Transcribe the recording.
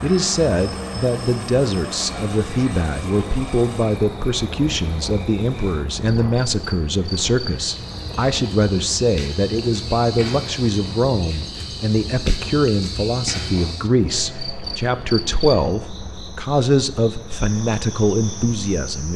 It is said that the deserts of the Thebaid were peopled by the persecutions of the emperors and the massacres of the circus. I should rather say that it was by the luxuries of Rome and the Epicurean philosophy of Greece. Chapter 12, Causes of Fanatical Enthusiasm